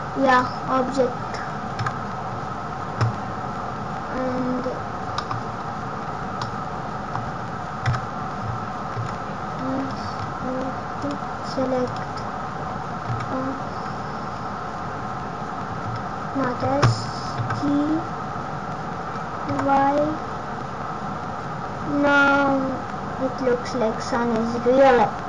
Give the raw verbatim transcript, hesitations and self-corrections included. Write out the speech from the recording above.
yeah, object, and select uh, not S T Y. Now it looks like sun is real